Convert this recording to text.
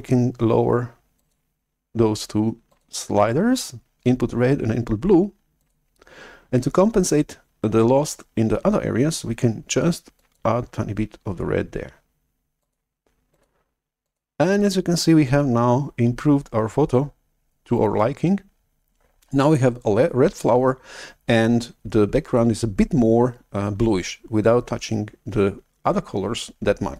can lower those two sliders, input red and input blue. And to compensate the loss in the other areas, we can just add a tiny bit of the red there. And as you can see, we have now improved our photo to our liking. Now we have a red flower and the background is a bit more bluish without touching the other colors that much.